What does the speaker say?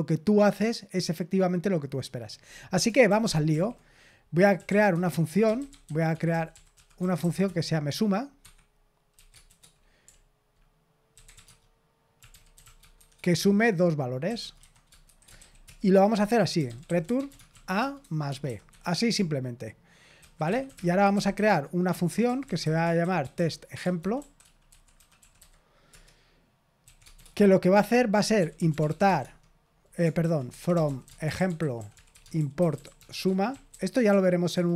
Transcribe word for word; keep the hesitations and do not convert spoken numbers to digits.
lo que tú haces es efectivamente lo que tú esperas. Así que vamos al lío. Voy a crear una función, voy a crear una función que se llame suma, que sume dos valores. Y lo vamos a hacer así, return A más B, así simplemente, ¿vale? Y ahora vamos a crear una función que se va a llamar test ejemplo, que lo que va a hacer va a ser importar, eh, perdón, from ejemplo import suma. Esto ya lo veremos en un